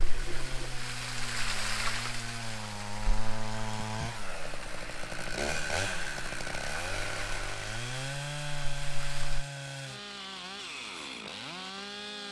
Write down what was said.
(no speech)